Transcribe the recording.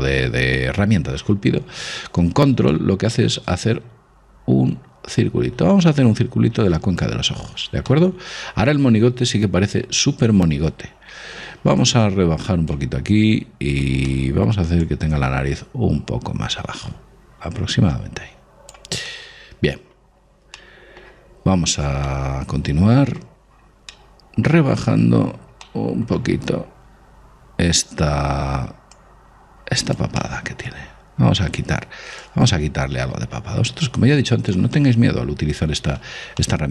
de herramienta de esculpido, con control lo que hace es hacer un circulito. Vamos a hacer un circulito de la cuenca de los ojos, ¿de acuerdo? Ahora el monigote sí que parece súper monigote. Vamos a rebajar un poquito aquí y vamos a hacer que tenga la nariz un poco más abajo, aproximadamente ahí. Bien, vamos a continuar rebajando un poquito esta papada que tiene. Vamos a quitarle algo de papada. Vosotros, como ya he dicho antes, no tengáis miedo al utilizar esta herramienta.